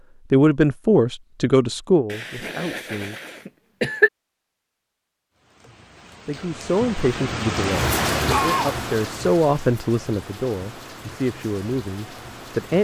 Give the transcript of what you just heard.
they would have been forced to go to school without food. They grew so impatient to be delayed, they went upstairs so often to listen at the door and see if she were moving, that Aunt